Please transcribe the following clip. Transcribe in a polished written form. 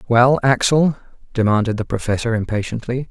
"Well, Axel?" demanded the professor impatiently.